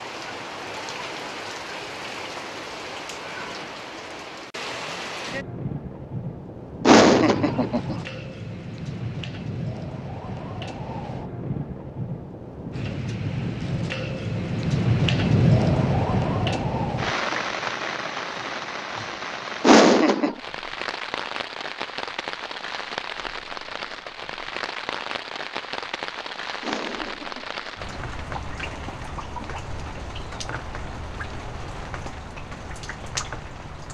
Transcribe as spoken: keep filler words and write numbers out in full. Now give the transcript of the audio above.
(no speech)